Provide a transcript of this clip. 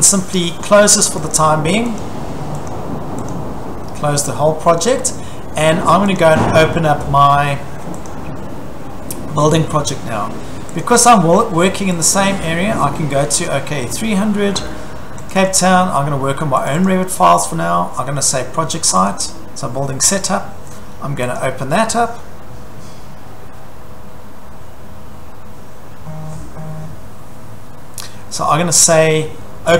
Simply close this for the time being, close the whole project, and I'm going to go and open up my building project now. Because I'm working in the same area, I can go to OK 300 Cape Town. I'm going to work on my own Revit files for now. I'm going to say project site, so building setup. I'm going to open that up. So I'm going to say